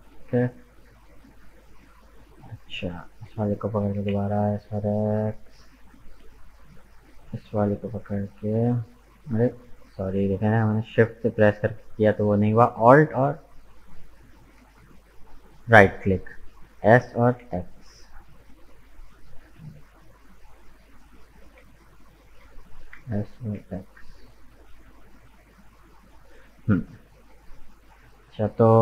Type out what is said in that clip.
Okay अच्छा इस वाले को पकड़ के दोबारा इस वाले को पकड़ के, अरे सॉरी देखा है मैंने शिफ्ट से प्रेस करके किया तो वो नहीं हुआ, ऑल्ट और राइट क्लिक एस और एक्स, एस और एक्स। अच्छा तो